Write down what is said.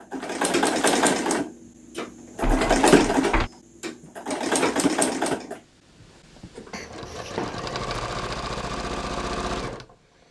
(no speech)